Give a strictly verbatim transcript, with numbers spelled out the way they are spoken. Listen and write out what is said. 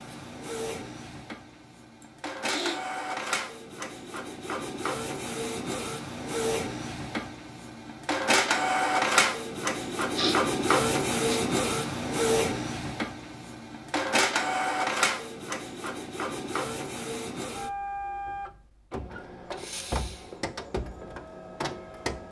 (no speech)